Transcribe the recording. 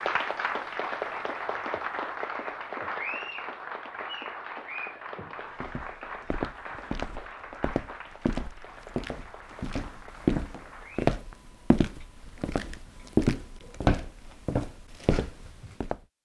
(no speech)